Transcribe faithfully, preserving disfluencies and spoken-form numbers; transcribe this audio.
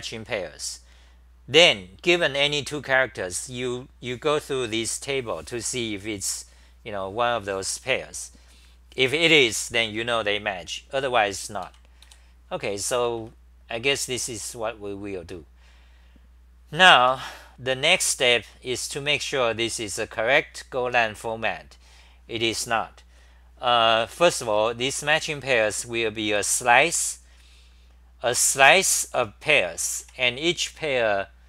matching pairs. Then, given any two characters, you you go through this table to see if it's, you know, one of those pairs. If it is, then you know they match. Otherwise, not. Okay, so I guess this is what we will do. Now, the next step is to make sure this is a correct Golang format. It is not. Uh, first of all, these matching pairs will be a slice, a slice of pairs, and each pair